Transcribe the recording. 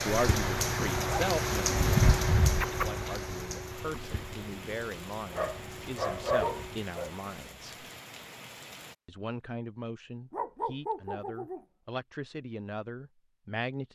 To argue with the tree itself, like arguing with the person whom we bear in mind is himself in our minds. Is one kind of motion, heat another, electricity another, magnetism